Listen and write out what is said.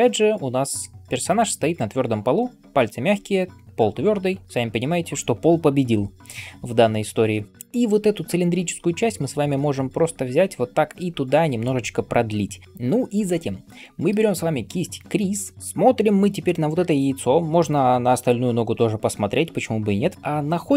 Опять же, у нас персонаж стоит на твердом полу, пальцы мягкие, пол твердый. Сами понимаете, что пол победил в данной истории. И вот эту цилиндрическую часть мы с вами можем просто взять вот так и туда немножечко продлить. Ну и затем мы берем с вами кисть Крис. Смотрим мы теперь на вот это яйцо. Можно на остальную ногу тоже посмотреть, почему бы и нет. А находим